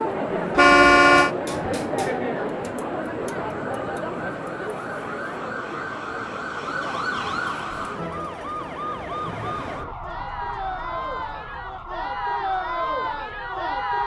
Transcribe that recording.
(no speech)